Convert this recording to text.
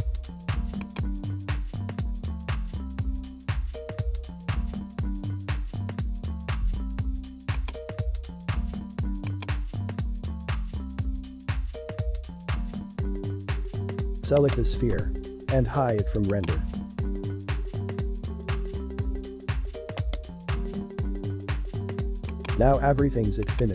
Select the sphere and hide it from render. Now everything's finished.